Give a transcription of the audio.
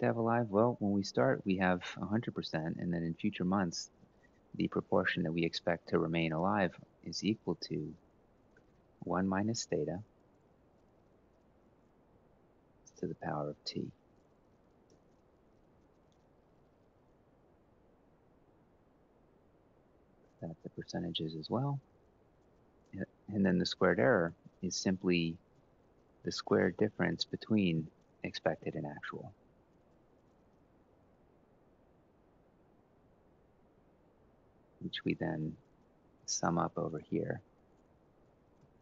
Devil Live? Well, when we start, we have 100%, and then in future months, the proportion that we expect to remain alive is equal to 1 minus theta to the power of t. That's the percentages as well. And then the squared error is simply the squared difference between expected and actual. Which we then sum up over here